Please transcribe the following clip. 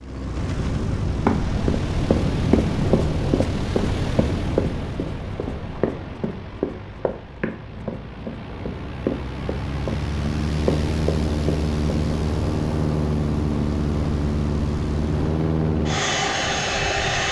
(no speech)